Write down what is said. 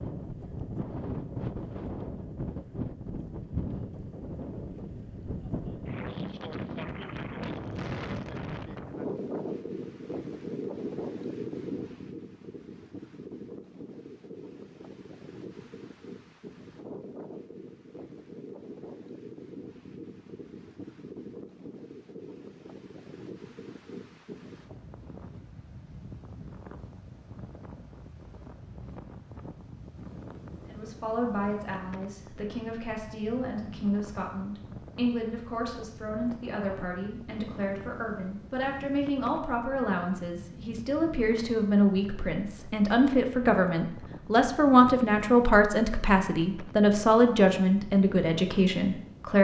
Followed by its allies, the King of Castile and the King of Scotland. England, of course, was thrown into the other party and declared for Urban, but after making all proper allowances, he still appears to have been a weak prince, and unfit for government, less for want of natural parts and capacity than of solid judgment and a good education.